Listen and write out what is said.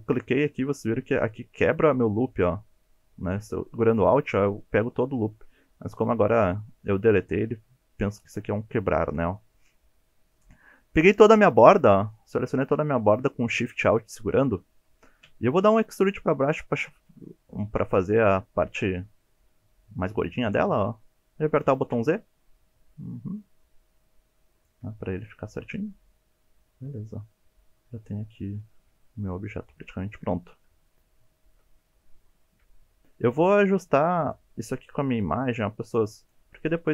cliquei aqui, vocês viram que aqui quebra meu loop, ó. Né? Se eu segurando Alt, ó, eu pego todo o loop. Mas como agora eu deletei ele, penso que isso aqui é um quebrar, né? Ó. Peguei toda a minha borda, ó. Selecionei toda a minha borda com Shift Alt segurando. E eu vou dar um extrude para baixo para fazer a parte mais gordinha dela, ó. E apertar o botão Z. Para ele ficar certinho. Beleza. Já tenho aqui o meu objeto praticamente pronto. Eu vou ajustar isso aqui com a minha imagem, ó, pessoas, porque depois